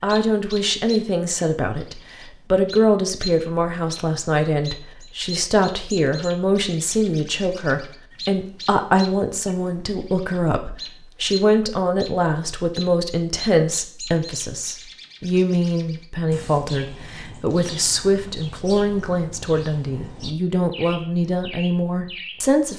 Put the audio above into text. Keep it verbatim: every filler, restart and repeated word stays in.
I don't wish anything said about it, but a girl disappeared from our house last night, and she stopped here, her emotions seeming to choke her, and I, I want someone to look her up. She went on at last with the most intense emphasis. You mean, Penny faltered, but with a swift, imploring glance toward Dundee, you don't love Nita anymore? A sense of